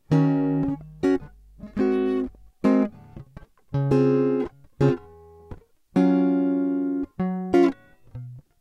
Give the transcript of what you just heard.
(no speech)